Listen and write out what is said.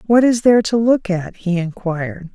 "What is there to look at?" he inquired.